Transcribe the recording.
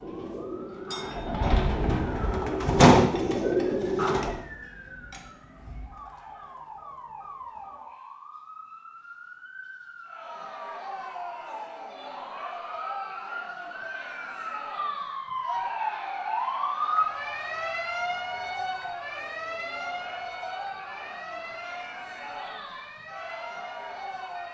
(no speech)